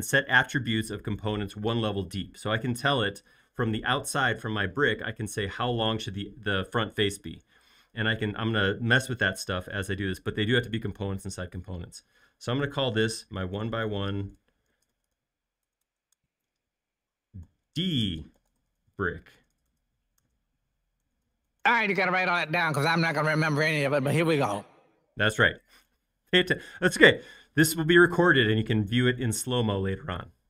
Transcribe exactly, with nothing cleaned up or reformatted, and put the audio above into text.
set attributes of components one level deep. So I can tell it from the outside, from my brick, I can say how long should the, the front face be. And I can, I'm gonna mess with that stuff as I do this, but they do have to be components inside components. So I'm gonna call this my one by one D brick. All right, you gotta write all that down because I'm not gonna remember any of it, but here we go. That's right. That's okay. This will be recorded and you can view it in slow-mo later on.